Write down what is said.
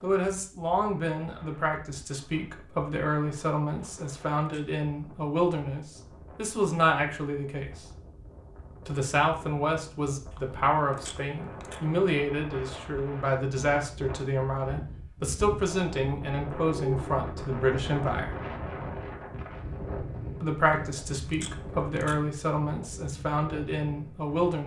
So it has long been the practice to speak of the early settlements as founded in a wilderness. This was not actually the case. To the south and west was the power of Spain, humiliated, it is true, by the disaster to the Armada, but still presenting an imposing front to the British Empire. The practice to speak of the early settlements as founded in a wilderness